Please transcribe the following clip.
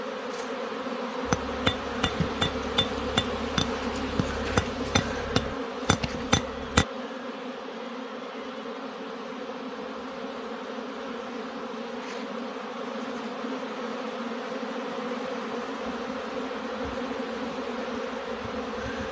(no speech)